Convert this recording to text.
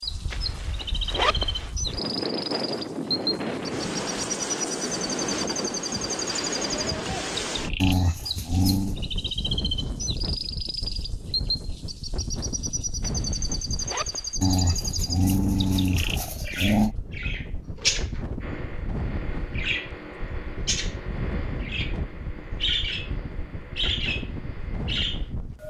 (no speech)